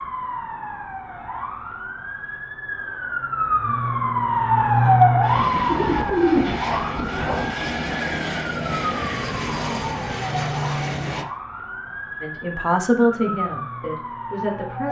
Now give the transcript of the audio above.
Impossible to him. It was at the